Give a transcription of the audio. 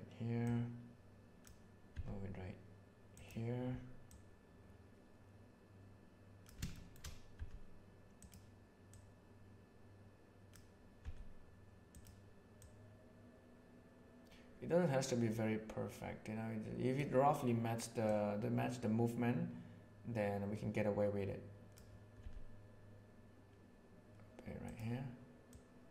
here, move it right here. It doesn't have to be very perfect, you know. If it roughly match the movement, then we can get away with it. Okay, right here.